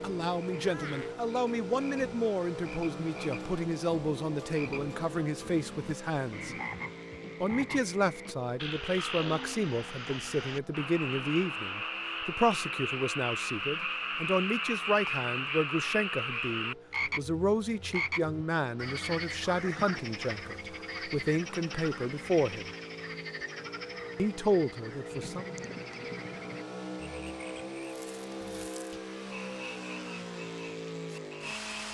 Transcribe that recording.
Allow me, gentlemen. Allow me 1 minute more, interposed Mitya, putting his elbows on the table and covering his face with his hands. On Mitya's left side, in the place where Maximov had been sitting at the beginning of the evening, the prosecutor was now seated, and on Mitya's right hand, where Grushenka had been, was a rosy-cheeked young man in a sort of shabby hunting jacket, with ink and paper before him. He told her that for some...